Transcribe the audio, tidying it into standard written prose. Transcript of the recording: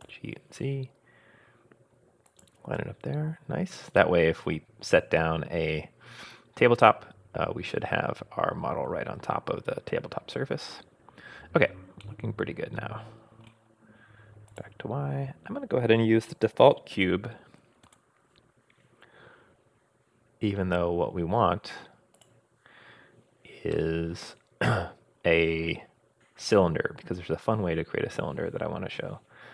GUNC. Line it up there. Nice. That way, if we set down a tabletop, we should have our model right on top of the tabletop surface. Okay, looking pretty good now. Back to Y. I'm going to go ahead and use the default cube, even though what we want is a cylinder, because there's a fun way to create a cylinder that I want to show.